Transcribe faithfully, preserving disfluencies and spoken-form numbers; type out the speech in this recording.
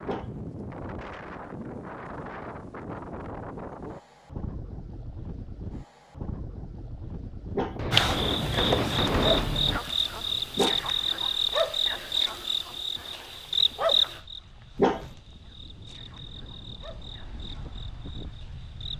(no speech)